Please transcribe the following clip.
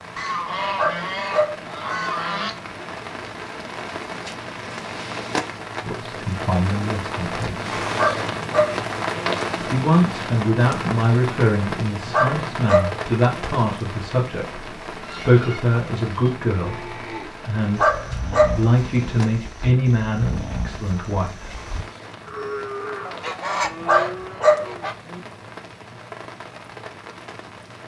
Once, and without my referring in the slightest manner to that part of the subject, spoke of her as a good girl, and likely to make any man an excellent wife.